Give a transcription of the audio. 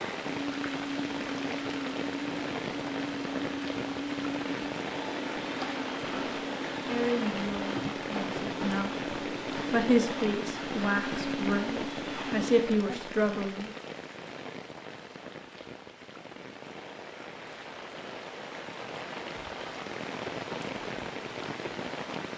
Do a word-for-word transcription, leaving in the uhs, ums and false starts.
Harry rolled his mouth, but his face waxed red, as if he were struggling.